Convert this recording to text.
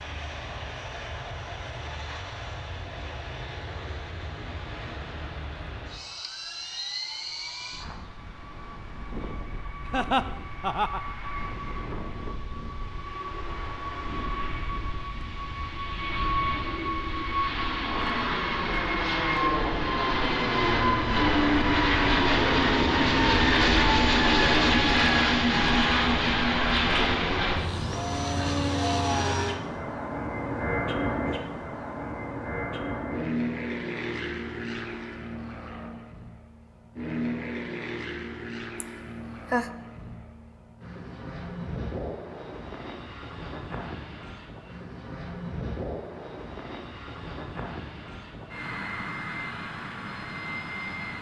(no speech)